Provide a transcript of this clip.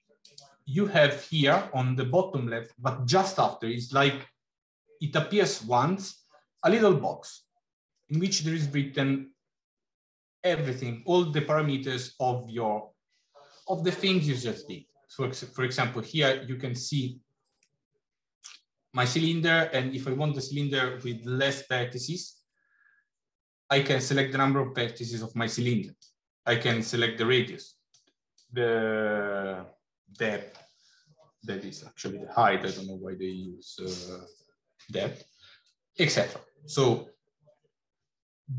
you have here on the bottom left, but just after, it's like it appears once, a little box in which there is written everything, all the parameters of the things you just did. So for example, here you can see my cylinder, and if I want the cylinder with less vertices, I can select the number of vertices of my cylinder. I can select the radius, the depth, that is actually the height. I don't know why they use depth, etc. So